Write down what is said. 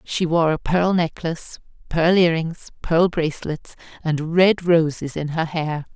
She wore a pearl necklace, pearl earrings, pearl bracelets, and red roses in her hair.